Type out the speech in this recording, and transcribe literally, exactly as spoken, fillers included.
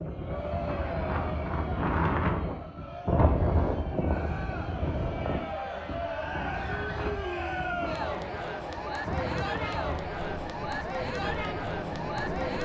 (no speech)